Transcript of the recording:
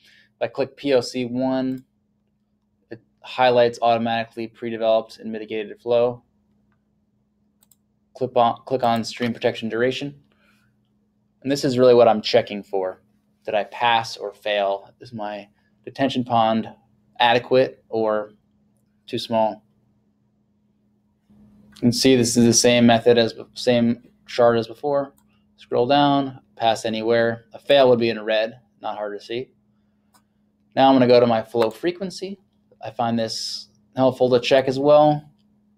If I click POC 1, it highlights automatically pre-developed and mitigated flow. Click on stream protection duration. And this is really what I'm checking for. Did I pass or fail? Is my detention pond adequate or too small? You can see this is the same method as same chart as before. Scroll down, pass anywhere. A fail would be in red, not hard to see. Now I'm going to go to my flow frequency. I find this helpful to check as well.